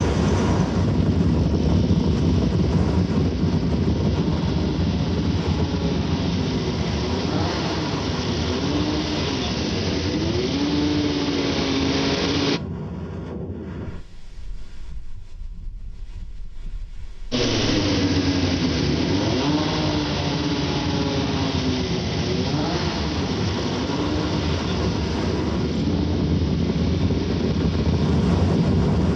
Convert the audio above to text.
(no speech)